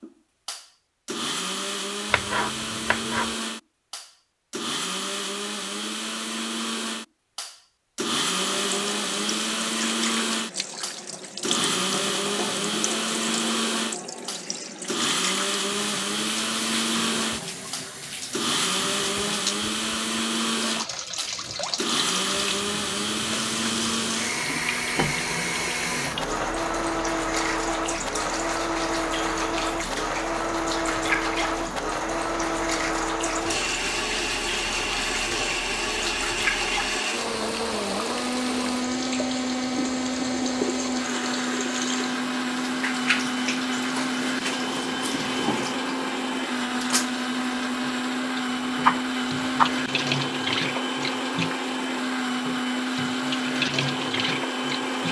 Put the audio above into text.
(no speech)